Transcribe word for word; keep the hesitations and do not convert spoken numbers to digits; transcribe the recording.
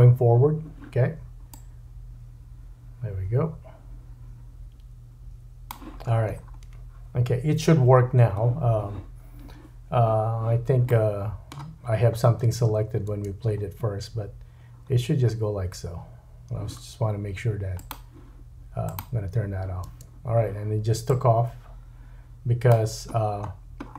going forward. Okay, there we go. All right, okay, it should work now. um, uh, I think uh, I have something selected when we played it first, but it should just go like so. I just want to make sure that uh, I'm going to turn that off. All right, and it just took off because uh,